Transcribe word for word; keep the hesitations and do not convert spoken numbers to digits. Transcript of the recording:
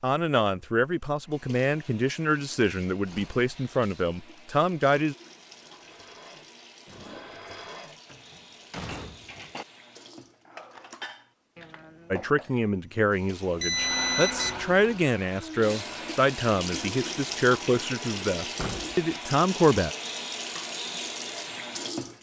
On and on, through every possible command, condition, or decision that would be placed in front of him, Tom guided by tricking him into carrying his luggage. "Let's try it again, Astro," sighed Tom as he hitched his chair closer to the desk. "Tom Corbett."